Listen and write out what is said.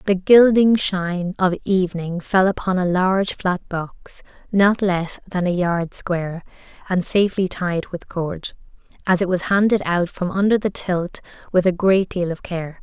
The gilding shine of evening fell upon a large flat box, not less than a yard square, and safely tied with cord, as it was handed out from under the tilt with a great deal of care.